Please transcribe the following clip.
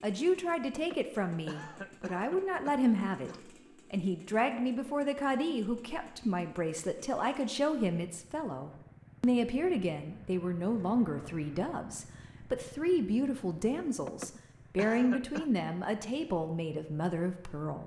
A Jew tried to take it from me, but I would not let him have it. And he dragged me before the Qadi, who kept my bracelet till I could show him its fellow. When they appeared again, they were no longer 3 doves, but 3 beautiful damsels, bearing between them a table made of mother of pearl.